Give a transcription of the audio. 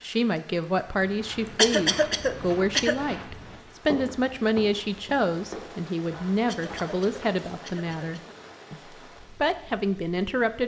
She might give what parties she pleased, go where she liked, spend as much money as she chose, and he would never trouble his head about the matter. But having been interrupted